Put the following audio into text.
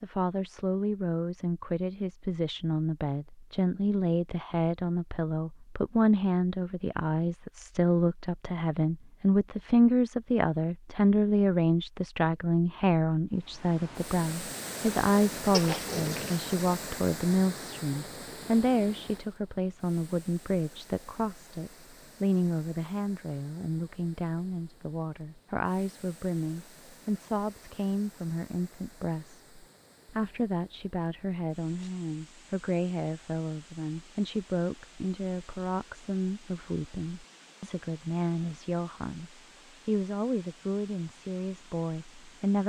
The father slowly rose and quitted his position on the bed, gently laid the head on the pillow, put one hand over the eyes that still looked up to heaven, and with the fingers of the other tenderly arranged the straggling hair on each side of the brow. His eyes followed her as she walked toward the mill stream, and there she took her place on the wooden bridge that crossed it, leaning over the handrail and looking down into the water. Her eyes were brimming, and sobs came from her infant breast. After that she bowed her head on her hands. Her grey hair fell over them, and she broke into a paroxysm of weeping. "He's a good man, is Johann. He was always a good and serious boy, and never